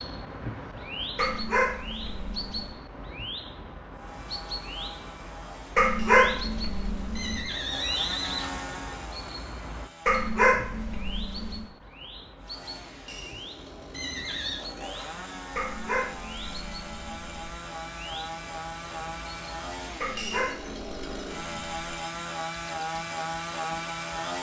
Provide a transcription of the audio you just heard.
(no speech)